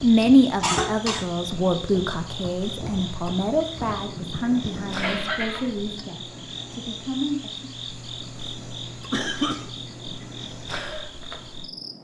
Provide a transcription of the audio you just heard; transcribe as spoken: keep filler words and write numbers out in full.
Many of the other girls wore blue cockades, and a palmetto flag was hung behind Miss Rosalie's desk to becoming a